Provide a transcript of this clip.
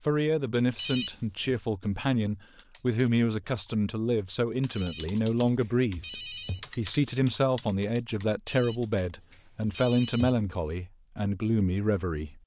Faria, the beneficent and cheerful companion with whom he was accustomed to live so intimately, no longer breathed. He seated himself on the edge of that terrible bed, and fell into melancholy and gloomy reverie.